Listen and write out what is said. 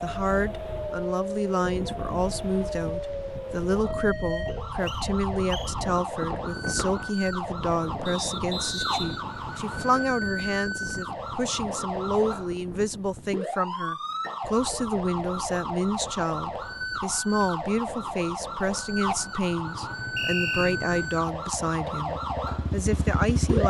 The hard, unlovely lines were all smoothed out. The little cripple crept timidly up to Telford, with the silky head of the dog pressed against his cheek. She flung out her hands as if pushing some loathly, invisible thing from her. Close to the window sat Min's child, his small, beautiful face pressed against the panes, and the bright-eyed dog beside him. As if the icy light